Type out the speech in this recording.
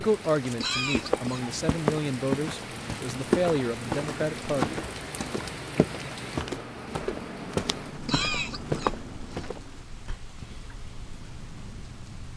A difficult argument to meet among the 7 million voters was the failure of the Democratic Party.